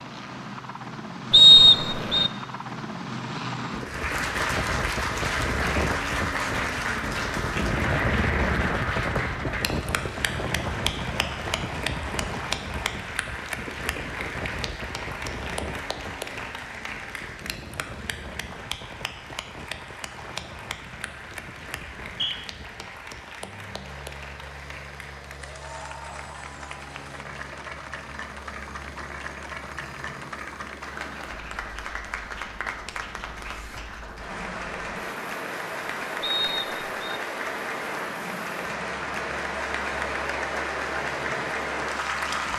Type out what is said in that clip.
(no speech)